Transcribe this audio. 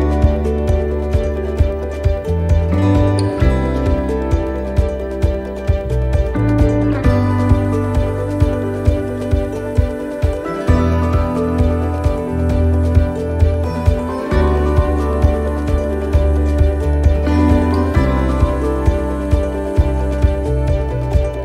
(no speech)